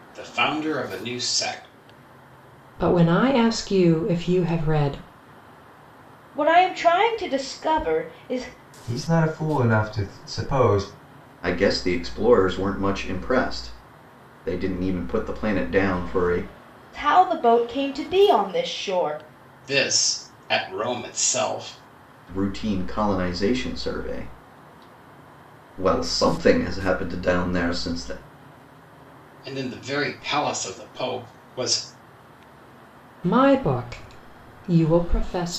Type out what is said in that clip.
The founder of a new sect. But when I ask you if you have read, what I am trying to discover is... He's not a fool enough to suppose... I guess the explorers weren't much impressed. They didn't even put the planet down for a... How the boat came to be on this shore. This, at Rome itself. Routine colonization survey. Well, something has happened down there since then. And in the very palace of the Pope was... My book. You will profess